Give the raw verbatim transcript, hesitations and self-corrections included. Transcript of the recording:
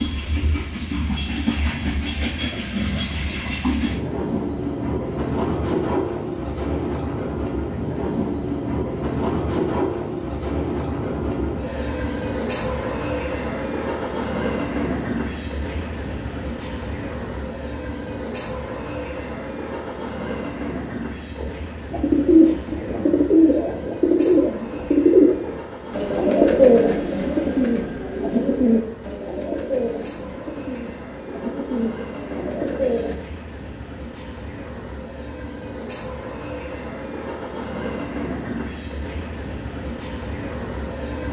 (no speech)